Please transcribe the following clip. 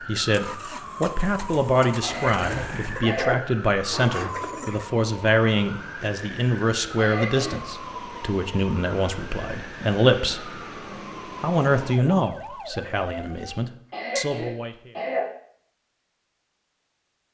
He said, "What path will a body describe if it be attracted by a center with a force varying as the inverse square of the distance?" To which Newton at once replied, "An ellipse." "How on earth do you know?" said Halley in amazement. "Silver white hair."